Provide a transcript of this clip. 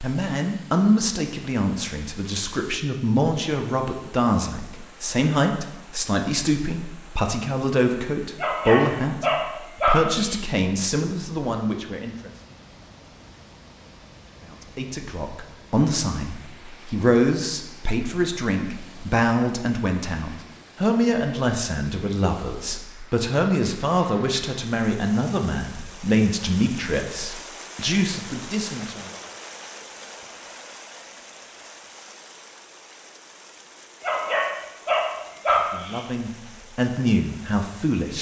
A man unmistakably answering to the description of Monsieur Robert Darzac. Same height, slightly stooping, putty-coloured overcoat, bowler hat. Purchased a cane similar to the one which we're interested in. About 8 o'clock, on the sign. He rose, paid for his drink, bowed and went out. Hermia and Lysander were lovers, but Hermia's father wished her to marry another man named Demetrius. Deuce of the dysentery. Loving and knew how foolish